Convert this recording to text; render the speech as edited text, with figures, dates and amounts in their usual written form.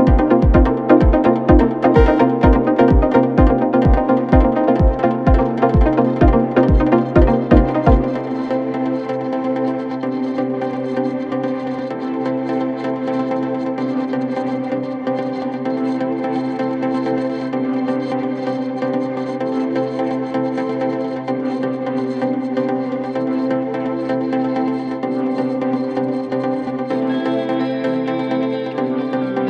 (no speech)